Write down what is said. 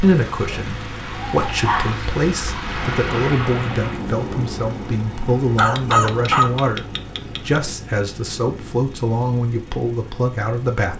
in a cushion. What should take place but that the little boy duck felt himself being pulled along by the rushing water, just as the soap floats along when you pull the plug out of the bathtub.